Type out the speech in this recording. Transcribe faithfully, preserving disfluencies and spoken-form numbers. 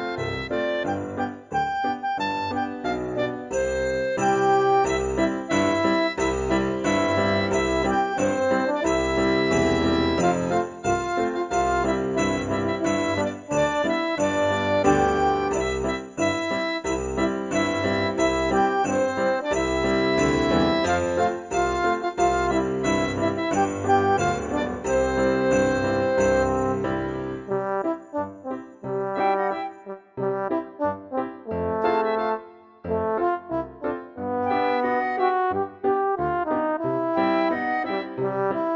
(no speech)